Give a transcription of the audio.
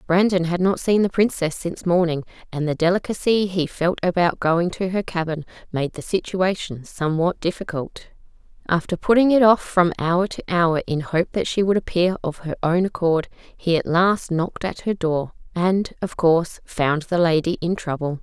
Brandon had not seen the princess since morning, and the delicacy he felt about going to her cabin made the situation somewhat difficult. After putting it off from hour to hour in hope that she would appear of her own accord, he at last knocked at her door, and, of course, found the lady in trouble.